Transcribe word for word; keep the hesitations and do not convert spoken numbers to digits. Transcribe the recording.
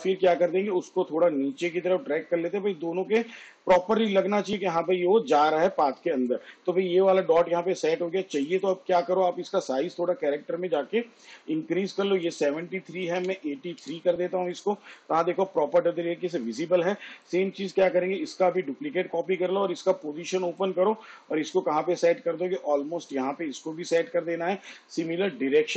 फिर क्या कर देंगे, उसको थोड़ा नीचे की तरफ ड्रैग कर लेते हैं भाई, दोनों के प्रॉपरली लगना चाहिए कि हाँ भाई वो जा रहा है पाथ के अंदर। तो भाई ये वाला डॉट यहाँ पे सेट हो गया। चाहिए तो अब क्या करो, आप इसका साइज थोड़ा कैरेक्टर में जाके इंक्रीज कर लो। ये तिहत्तर है, मैं तिरासी कर देता हूँ इसको। तो हाँ देखो प्रॉपर तरीके से विजिबल है। सेम चीज क्या करेंगे, इसका भी डुप्लीकेट कॉपी कर लो और इसका पोजीशन ओपन करो और इसको कहाँ पे सेट कर दोगे, ऑलमोस्ट यहाँ पे इसको भी सेट कर देना है। Similar direction